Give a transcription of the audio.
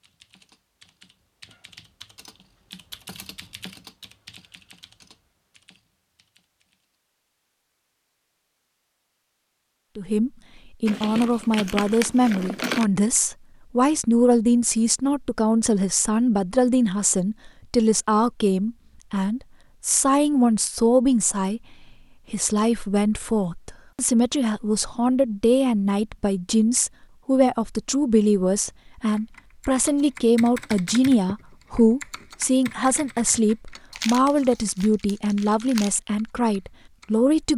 To him in honor of my brother's memory. On this, wise Nur al-Din ceased not to counsel his son Badr al-Din Hasan till his hour came, and, sighing one sobbing sigh, his life went forth. The cemetery was haunted day and night by jinns who were of the true believers, and presently came out a jinniyah who, seeing Hasan asleep, marvelled at his beauty and loveliness and cried, "Glory to